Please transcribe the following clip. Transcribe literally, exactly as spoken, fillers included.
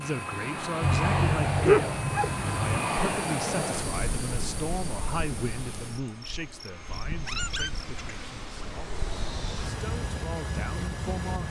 Are grapes are exactly like gale. I am perfectly satisfied that when a storm or high wind and the moon shakes their vines and breaks the grapes and stalks, stones fall down and form our